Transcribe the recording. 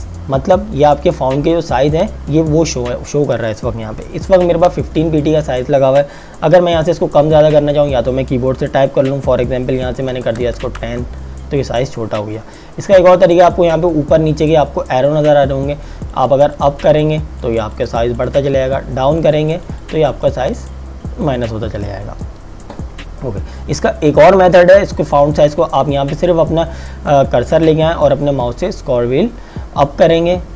मतलब ये आपके फ़ोन के जो साइज़ है ये वो शो कर रहा है इस वक्त यहाँ पे। इस वक्त मेरे पास 15 PT का साइज़ लगा हुआ है। अगर मैं यहाँ से इसको कम ज़्यादा करना चाहूँ या तो मैं कीबोर्ड से टाइप कर लूँ। फॉर एग्जांपल यहाँ से मैंने कर दिया इसको 10, तो ये साइज़ छोटा हो गया। इसका एक और तरीका, आपको यहाँ पे ऊपर नीचे के आपको एरो नज़र आ जाएंगे। आप अगर अप करेंगे तो ये आपका साइज़ बढ़ता चला जाएगा, डाउन करेंगे तो ये आपका साइज़ माइनस होता चला जाएगा। ओके, इसका एक और मेथड है, इसको फ़ॉन्ट साइज़ को आप यहाँ पे सिर्फ अपना कर्सर लेके आएँ और अपने माउस से स्क्रॉल व्हील अप करेंगे